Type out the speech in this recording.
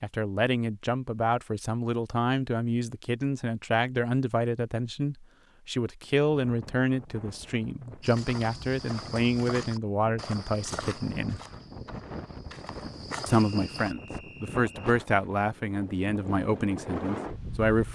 after letting it jump about for some little time to amuse the kittens and attract their undivided attention, she would kill and return it to the stream, jumping after it and playing with it in the water to entice the kitten in. Some of my friends, the first to burst out laughing at the end of my opening sentence, so I